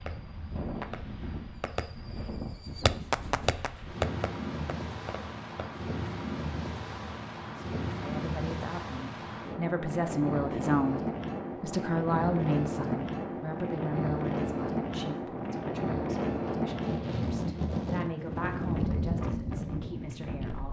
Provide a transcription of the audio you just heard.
Speaking for everybody at the outfit, never possessing a will of his own, Mr. Carlyle remained silent, rapidly running over in his mind the chief points of which Rose, if she should be the first, that I may go back home to the justices and keep Mr. Hare all